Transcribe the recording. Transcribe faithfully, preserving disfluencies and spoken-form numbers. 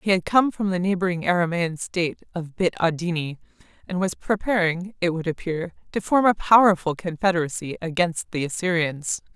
He had come from the neighboring Aramaean state of Bit Adini, and was preparing, it would appear, to form a powerful confederacy against the Assyrians.